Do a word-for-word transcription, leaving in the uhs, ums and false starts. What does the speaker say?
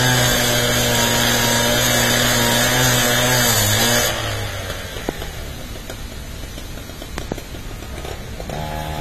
(no speech)